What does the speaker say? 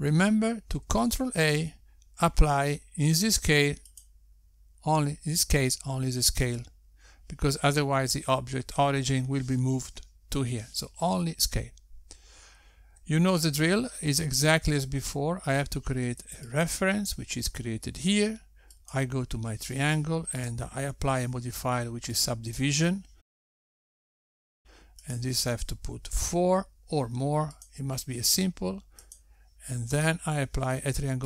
remember to Ctrl-A, apply in this case only the scale, because otherwise the object origin will be moved to here. So only scale. You know the drill is exactly as before. I have to create a reference, which is created here. I go to my triangle and I apply a modifier which is subdivision, and this I have to put 4 or more. It must be a simple, and then I apply a triangle